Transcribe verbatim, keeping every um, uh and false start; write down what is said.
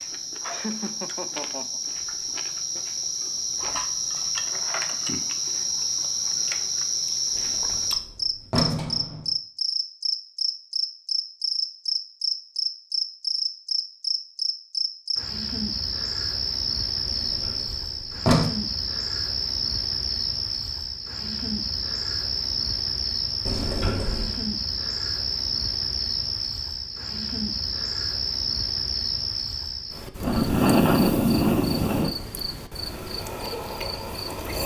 (no speech)